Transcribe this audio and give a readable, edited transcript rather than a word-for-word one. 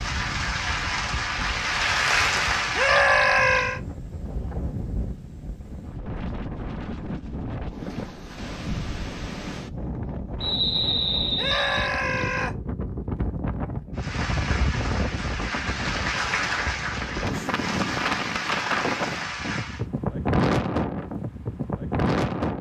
(no speech)